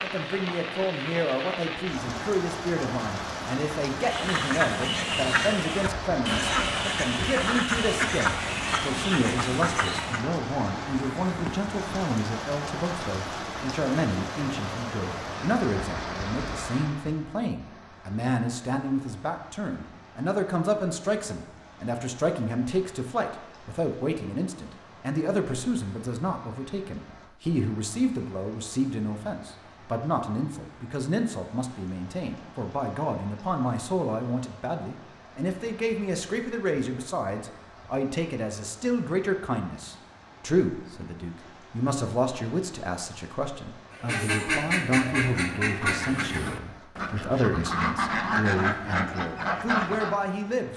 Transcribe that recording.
Let them bring me a corn here or what they please and curry this beard of mine, and if they get anything out of it that offends against cleanliness, let them give me to the skin. Dulcinea is illustrious and well worn, and was one of the gentle families of El Toboso, which are many, ancient and good. Another example will make the same thing plain. A man is standing with his back turned. Another comes up and strikes him, and after striking him takes to flight, without waiting an instant, and the other pursues him but does not overtake him. He who received the blow received an offense, but not an insult, because an insult must be maintained, for by God and upon my soul I want it badly, and if they gave me a scrape of the razor besides, I'd take it as a still greater kindness. True, said the Duke, you must have lost your wits to ask such a question. Of the reply Don Quixote gave his sanctuary, with other incidents, grave and droll, prove whereby he lives.